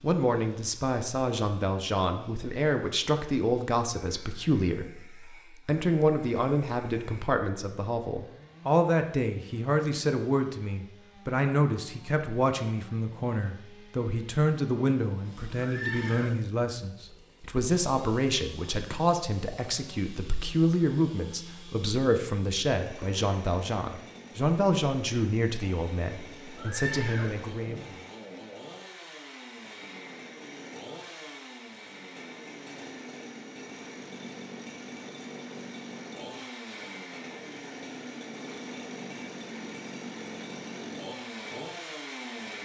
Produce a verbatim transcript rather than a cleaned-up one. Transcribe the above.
One morning the spy saw Jean Valjean with an air which struck the old gossip as peculiar, entering one of the uninhabited compartments of the hovel. All that day he hardly said a word to me, but I noticed he kept watching me from the corner, though he turned to the window and pretended to be learning his lessons. It was this operation which had caused him to execute the peculiar movements observed from the shed by Jean Valjean. Jean Valjean drew near to the old man, and said to him in a grave